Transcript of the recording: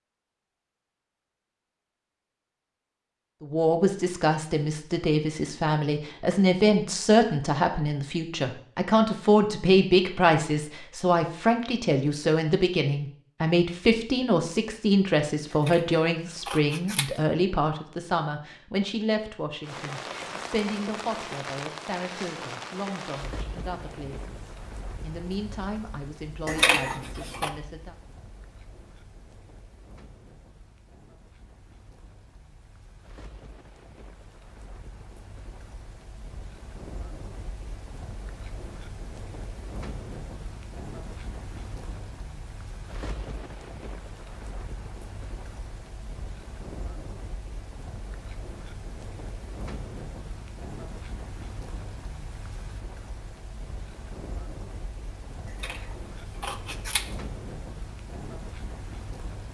The war was discussed in Mr. Davis's family as an event certain to happen in the future. I can't afford to pay big prices, so I frankly tell you so in the beginning. I made 15 or 16 dresses for her during the spring and early part of the summer when she left Washington, spending the hot weather at Saratoga, Long Beach, and other places. In the meantime, I was employed by Mr. Senator Douglas.